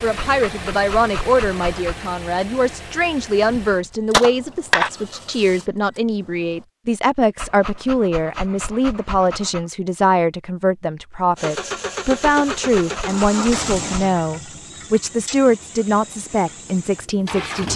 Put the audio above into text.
For a pirate of the Byronic Order, my dear Conrad, you are strangely unversed in the ways of the sex which cheers but not inebriates. These epochs are peculiar and mislead the politicians who desire to convert them to profit. Profound truth, and one useful to know, which the Stuarts did not suspect in 1662.